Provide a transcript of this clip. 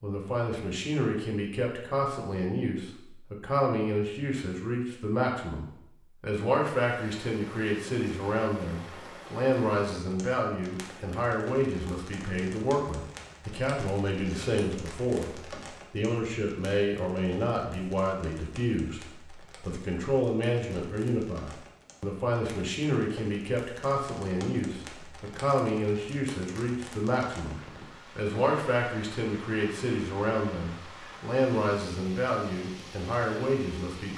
When the finest machinery can be kept constantly in use, economy in its use has reached the maximum. As large factories tend to create cities around them, land rises in value and higher wages must be paid to workmen. The capital may be the same as before. The ownership may or may not be widely diffused, but the control and management are unified. When the finest machinery can be kept constantly in use, economy in its use has reached the maximum. As large factories tend to create cities around them, land rises in value and higher wages must be